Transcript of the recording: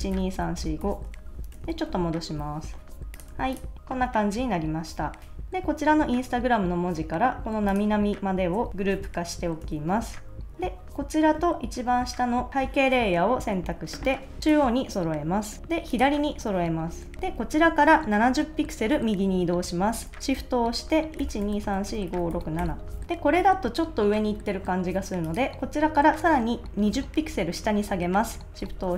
12345でちょっと戻します。はい、こんな感じになりました。でこちらのインスタグラムの文字からこのなみなみまでをグループ化しておきます。でこちらと一番下の背景レイヤーを選択して中央に揃えます。で左に揃えます。でこちらから70ピクセル右に移動します。シフトを押して1234567でこれだとちょっと上に行ってる感じがするのでこちらからさらに20ピクセル下に下げます。シフトを